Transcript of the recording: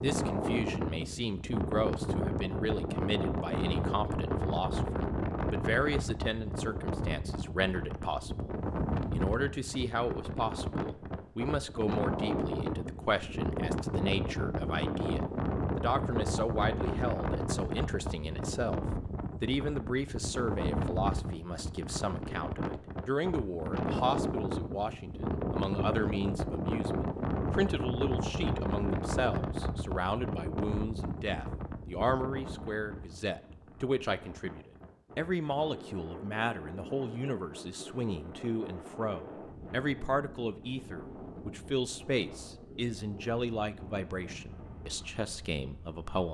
This confusion may seem too gross to have been really committed by any competent philosopher, but various attendant circumstances rendered it possible. In order to see how it was possible, we must go more deeply into the question as to the nature of idea. The doctrine is so widely held and so interesting in itself that even the briefest survey of philosophy must give some account of it. During the war, the hospitals at Washington, among other means of amusement, printed a little sheet among themselves, surrounded by wounds and death, the Armory Square Gazette, to which I contributed. Every molecule of matter in the whole universe is swinging to and fro. Every particle of ether which fills space is in jelly-like vibration. This chess game of a poem.